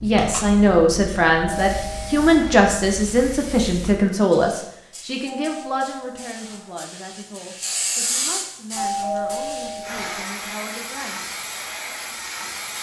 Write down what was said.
Yes, I know, said Franz, that human justice is insufficient to console us. She can give blood in return for blood, that is all, but we must demand from her only what it takes in her power to grant.